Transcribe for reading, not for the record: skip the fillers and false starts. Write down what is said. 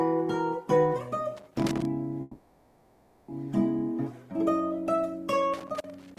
(no speech)